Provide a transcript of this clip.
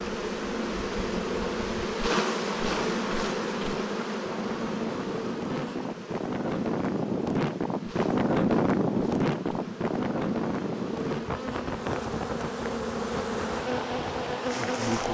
Merci beaucoup.